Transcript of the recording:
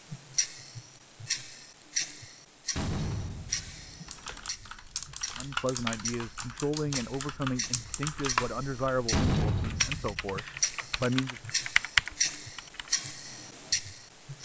Unpleasant ideas, controlling and overcoming instinctive but undesirable impulses, and so forth, by means of